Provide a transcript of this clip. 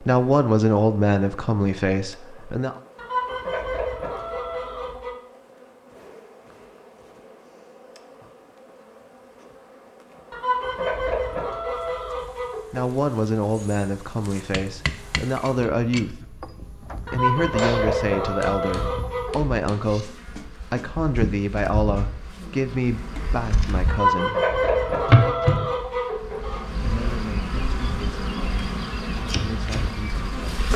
Now one was an old man of comely face, and the other a youth. And he heard the younger say to the elder, "O my uncle, I conjure thee by Allah, give me back my cousin."